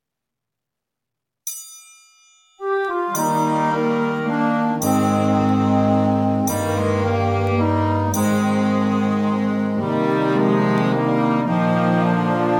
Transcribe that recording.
(no speech)